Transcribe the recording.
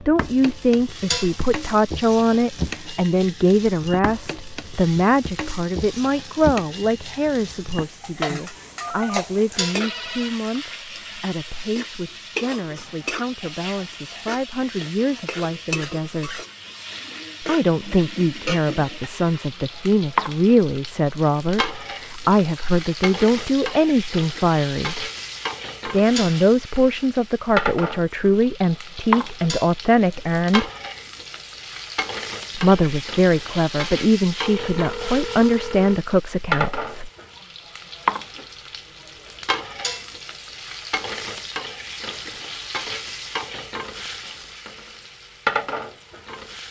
Don't you think if we put Tacho on it and then gave it a rest, the magic part of it might grow like hair is supposed to do? I have lived in these 2 months at a pace which generously counterbalances 500 years of life in the desert. I don't think you care about the sons of the Phoenix, really, said Robert. I have heard that they don't do anything fiery. Stand on those portions of the carpet which are truly antique and authentic, and... Mother was very clever, but even she could not quite understand the cook's accounts.